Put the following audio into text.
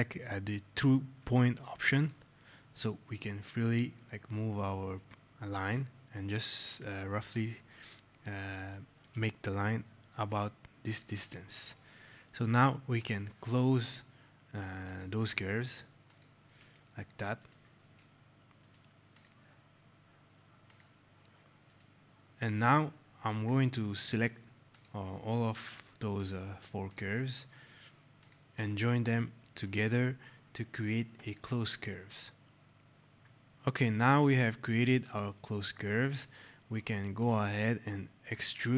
at the 2-point option, so we can freely move our line and just roughly make the line about this distance. So now we can close those curves like that, and now I'm going to select all of those 4 curves and join them together to create a closed curves. Okay, now we have created our closed curves. We can go ahead and extrude